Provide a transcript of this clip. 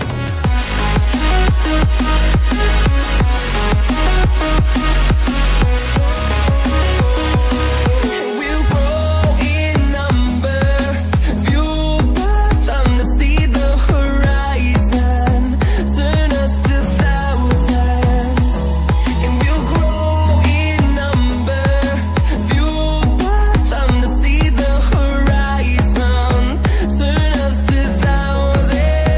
(no speech)